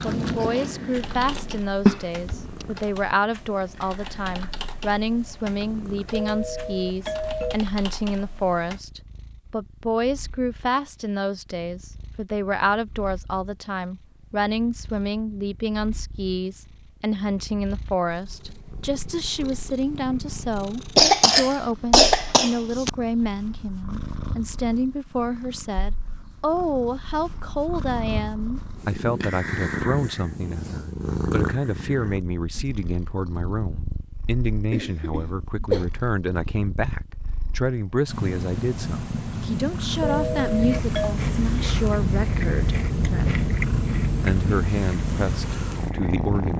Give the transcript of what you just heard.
Boys grew fast in those days, for they were out of doors all the time, running, swimming, leaping on skis, and hunting in the forest. But boys grew fast in those days, for they were out of doors all the time, running, swimming, leaping on skis, and hunting in the forest. Just as she was sitting down to sew, the door opened and a little gray man came in, and standing before her said, "Oh, how cold I am!" I felt that I could have thrown something at her, but a kind of fear made me recede again toward my room. Indignation, however, quickly returned, and I came back, treading briskly as I did so. "If you don't shut off that music, I'll smash your record," threatened. And her hand pressed to the organ